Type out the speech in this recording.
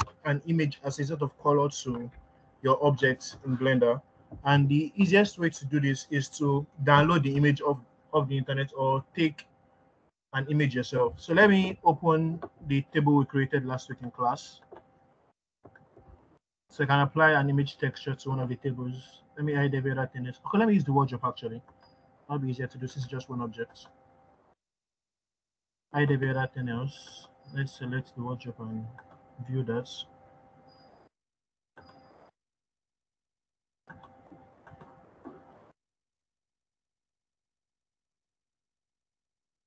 an image as a set of color to your objects in Blender. And the easiest way to do this is to download the image of the internet or take an image yourself. So let me open the table we created last week in class. So I can apply an image texture to one of the tables. Let me hide every other thing. Okay, let me use the wardrobe actually. That'll be easier to do since it's just one object. Hide every other thing else. Let's select the wardrobe and view that.